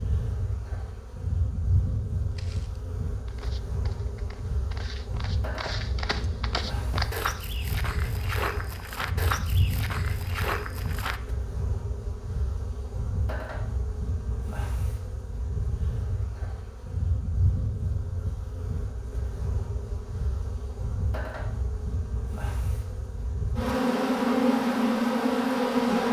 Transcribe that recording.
(no speech)